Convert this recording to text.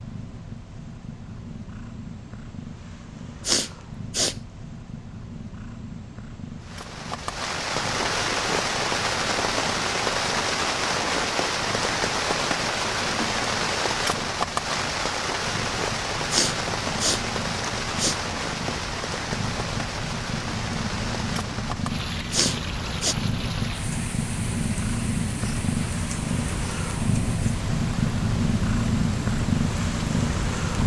(no speech)